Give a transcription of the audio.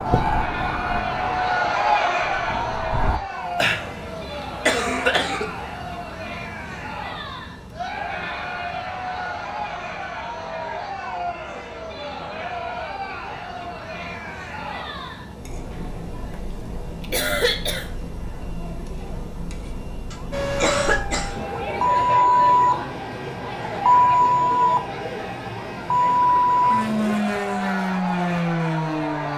(no speech)